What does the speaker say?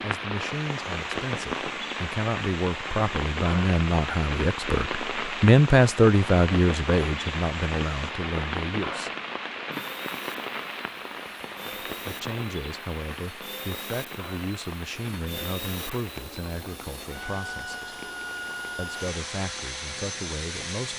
as the machines are expensive and cannot be worked properly by men not highly expert. Men past 35 years of age have not been allowed to learn their use. The change is, however, the effect of the use of machinery and other improvements in agricultural processes. Adds to other factors in such a way that most